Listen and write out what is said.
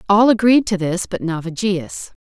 All agreed to this but Navigius.